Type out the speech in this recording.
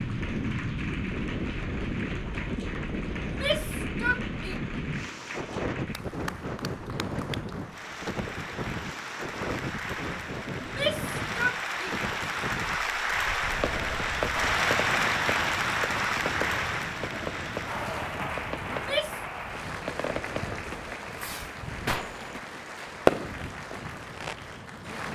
(no speech)